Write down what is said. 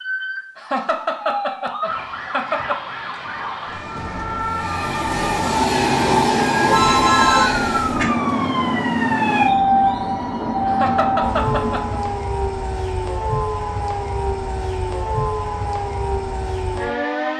(no speech)